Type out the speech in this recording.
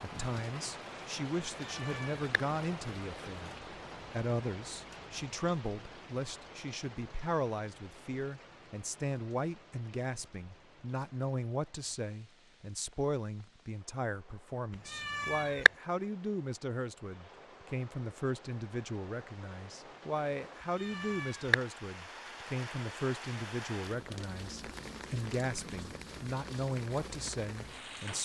At times, she wished that she had never gone into the affair. At others, she trembled lest she should be paralyzed with fear and stand white and gasping, not knowing what to say and spoiling the entire performance. "Why, how do you do, Mr. Hurstwood?" came from the first individual recognized. "Why, how do you do, Mr. Hurstwood?" came from the first individual recognized, and gasping, not knowing what to say and